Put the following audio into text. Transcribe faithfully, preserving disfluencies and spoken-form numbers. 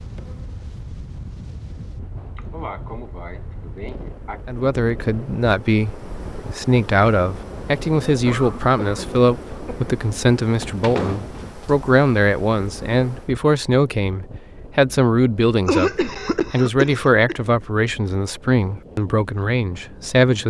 Olá, como vai? Tudo bem? Aqui And whether it could not be sneaked out of. Acting with his usual promptness, Philip, with the consent of Mister Bolton, broke ground there at once, and, before snow came, had some rude buildings up, and was ready for active operations in the spring, in Broken Range, savagely